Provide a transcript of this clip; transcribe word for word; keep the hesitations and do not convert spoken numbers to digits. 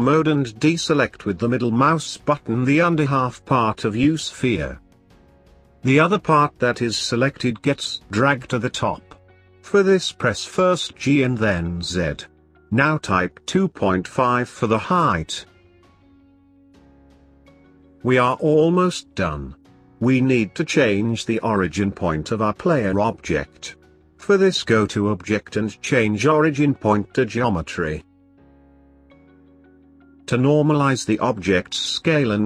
mode and deselect with the middle mouse button the under half part of U sphere. The other part that is selected gets dragged to the top. For this press first G and then Z. Now type two point five for the height. We are almost done. We need to change the origin point of our player object. For this go to Object and change origin point to Geometry. To normalize the object's scale and